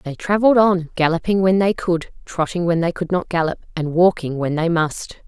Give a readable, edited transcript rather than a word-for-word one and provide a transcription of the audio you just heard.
They travelled on, galloping when they could, trotting when they could not gallop, and walking when they must.